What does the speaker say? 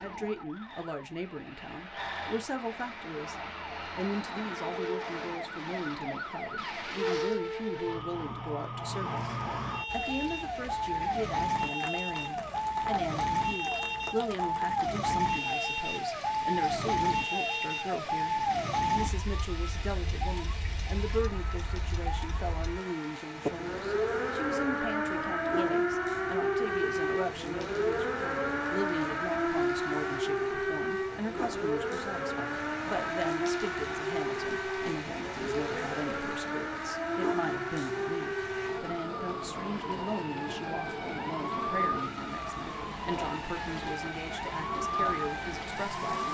At Drayton, a large neighboring town, were several factories, and into these all the working girls from Willington had crowded, leaving very few who were willing to go out to service. At the end of the first year, he had asked Anne to marry him, and Anne refused. Lillian will have to do something, I suppose, and there is so little chance for a girl here. Mrs. Mitchell was a delicate woman, and the burden of their situation fell on Lillian's own shoulders. She was in the pantry counting eggs, and Octavia's interruption made the picture clear. Lillian had not promised more than she could perform, and her customers were satisfied. But then, Stigton was a Hamilton, and the Hamiltons never had any perseverance. It might have been a relief, but Anne felt strangely lonely as she walked home alone to prayer meeting the next night, and John Perkins was engaged to act as carrier with his express wagon.